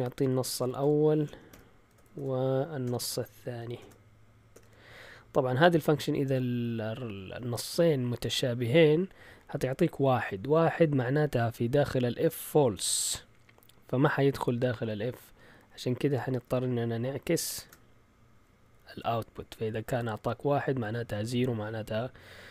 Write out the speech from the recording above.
يعطي النص الأول والنص الثاني. طبعا هذه الفانكشن إذا النصين متشابهين هتعطيك واحد معناتها في داخل الاف فولس، فما حيدخل داخل الاف، عشان كده هنضطر اننا نعكس الاوتبوت. فاذا كان اعطاك 1 معناتها 0 معناتها